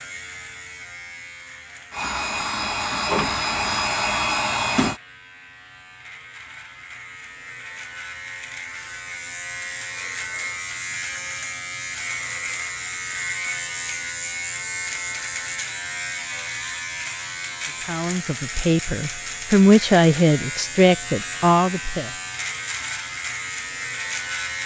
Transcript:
Columns of a paper from which I had extracted all the pith.